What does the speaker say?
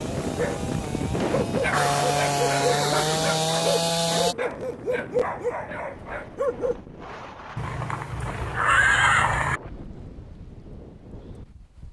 (no speech)